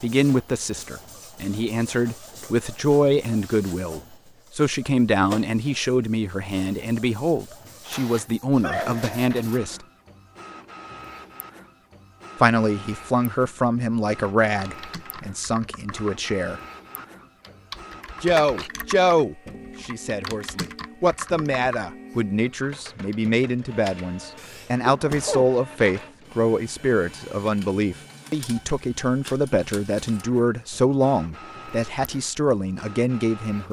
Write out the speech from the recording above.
Begin with the sister." And he answered, "With joy and good will." So she came down, and he showed me her hand, and behold, she was the owner of the hand and wrist. Finally, he flung her from him like a rag and sunk into a chair. "Joe, Joe," she said hoarsely, "what's the matter?" Good natures may be made into bad ones, and out of a soul of faith grow a spirit of unbelief. He took a turn for the better that endured so long that Hattie Sterling again gave him her